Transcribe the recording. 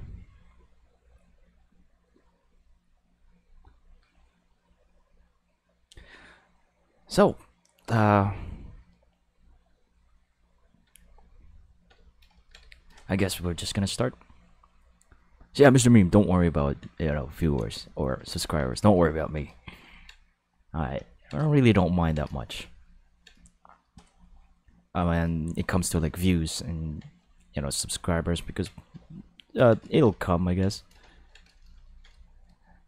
So, I guess we're just gonna start. So yeah, Mr. Meme, don't worry about, you know, viewers or subscribers. Don't worry about me. I really don't mind that much. When it comes to like views and, you know, subscribers, because it'll come, I guess.